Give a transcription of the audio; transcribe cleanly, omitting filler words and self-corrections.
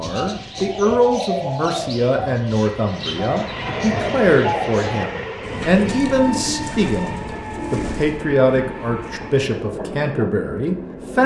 the Earls of Mercia and Northumbria declared for him, and even Stigand, the patriotic Archbishop of Canterbury,